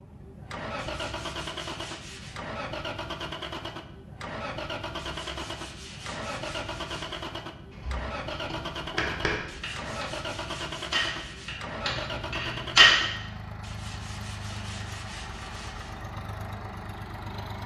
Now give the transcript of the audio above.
(no speech)